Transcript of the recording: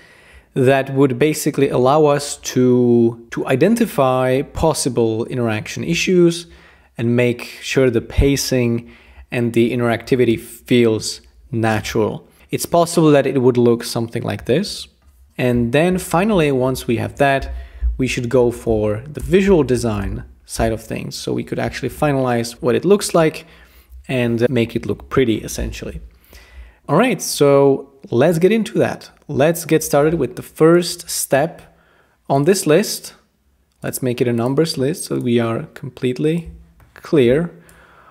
that would basically allow us to identify possible interaction issues and make sure the pacing and the interactivity feels natural. It's possible that it would look something like this. And then finally, once we have that, we should go for the visual design side of things. So we could actually finalize what it looks like and make it look pretty, essentially. All right, so let's get into that. Let's get started with the first step on this list. Let's make it a numbers list so we are completely clear